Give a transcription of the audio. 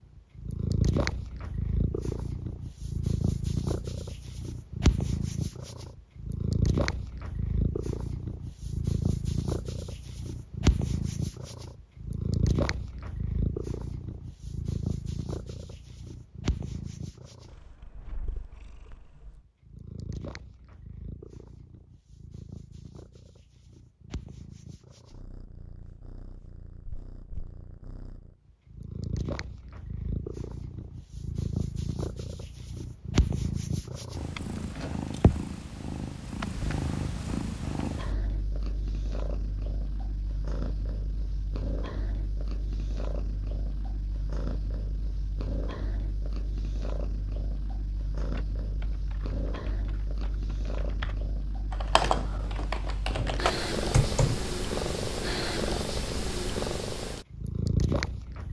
(no speech)